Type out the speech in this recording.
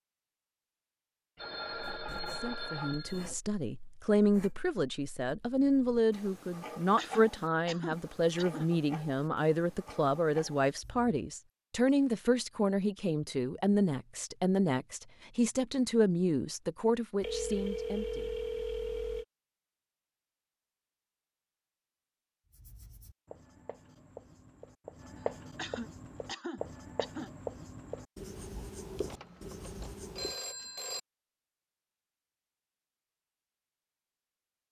Sent for him to his study, claiming the privilege, he said, of an invalid who could not for a time have the pleasure of meeting him either at the club or at his wife's parties. Turning the first corner he came to, and the next, he stepped into a mews, the court of which seemed empty.